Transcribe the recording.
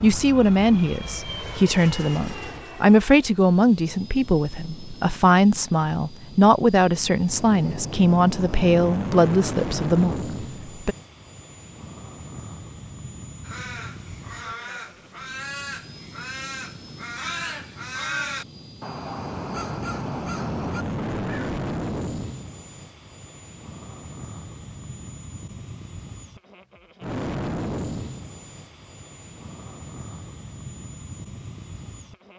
You see what a man he is." He turned to the monk. "I'm afraid to go among decent people with him." A fine smile, not without a certain slyness, came on to the pale, bloodless lips of the monk.